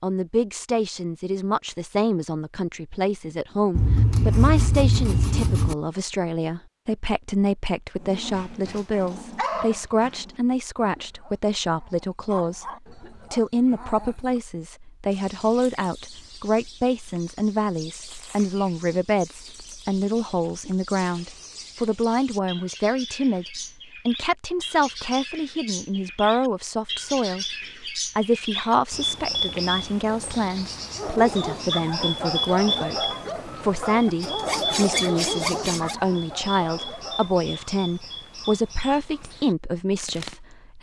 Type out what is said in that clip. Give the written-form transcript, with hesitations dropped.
On the big stations it is much the same as on the country places at home, but my station is typical of Australia. They pecked and they pecked with their sharp little bills. They scratched and they scratched with their sharp little claws, till in the proper places they had hollowed out great basins and valleys and long river beds and little holes in the ground. For the blind worm was very timid and kept himself carefully hidden in his burrow of soft soil, as if he half suspected the nightingale's plans pleasanter for them than for the grown folk. For Sandy, Mr. and Mrs. MacDonald's only child, a boy of 10, was a perfect imp of mischief,